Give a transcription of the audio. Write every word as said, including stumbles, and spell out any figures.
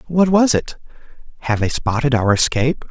What was it? Have they spotted our escape?